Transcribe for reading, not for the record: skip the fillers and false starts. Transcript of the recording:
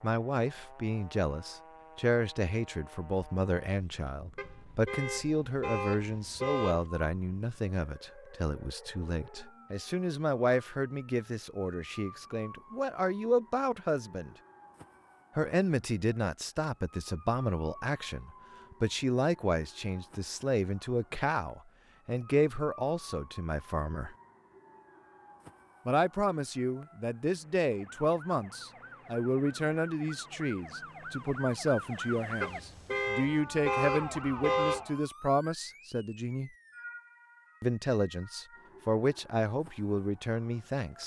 My wife, being jealous, cherished a hatred for both mother and child, but concealed her aversion so well that I knew nothing of it till it was too late. As soon as my wife heard me give this order, she exclaimed, "What are you about, husband?" Her enmity did not stop at this abominable action, but she likewise changed the slave into a cow, and gave her also to my farmer. But I promise you that this day, 12 months, I will return unto these trees to put myself into your hands. Do you take heaven to be witness to this promise? Said the genie. Intelligence, for which I hope you will return me thanks.